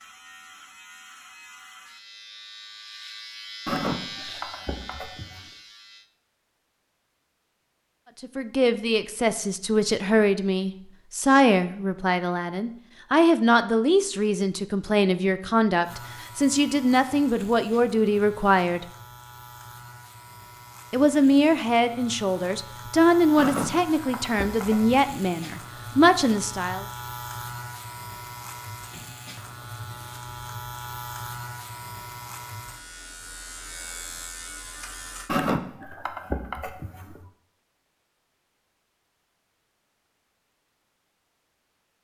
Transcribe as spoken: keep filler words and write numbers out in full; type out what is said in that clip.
To forgive the excesses to which it hurried me. Sire, replied Aladdin, I have not the least reason to complain of your conduct, since you did nothing but what your duty required. It was a mere head and shoulders, done in what is technically termed a vignette manner, much in the style